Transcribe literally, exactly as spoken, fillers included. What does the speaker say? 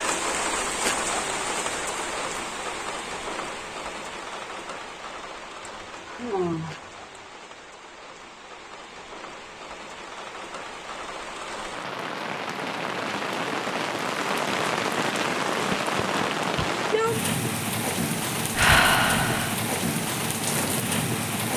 Hmm.